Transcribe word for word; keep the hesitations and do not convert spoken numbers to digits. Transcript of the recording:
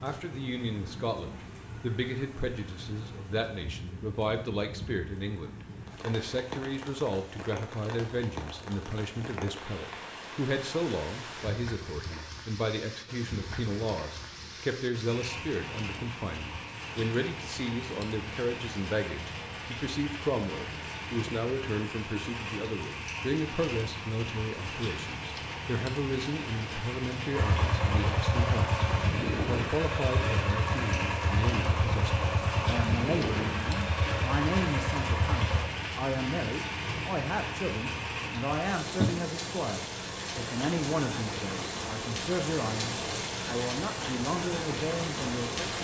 After the Union with Scotland, the bigoted prejudices of that nation revived the like spirit in England, and the sectaries resolved to gratify their vengeance in the punishment of this prelate, who had so long, by his authority, and by the execution of penal laws, kept their zealous spirit under confinement. When ready to seize on their carriages and baggage, he perceived Cromwell, who was now returned from pursuit of the other road. During the progress of military operations, there have arisen in the parliamentary armies many excellent officers, unqualified or hard to read, and no man possessed of them. I am the neighbour Indian. My name is Sancho Panza. I am married, I have children, and I am serving as a squire. If in any one of these ways I can serve your honor, I will not be longer obeying than your first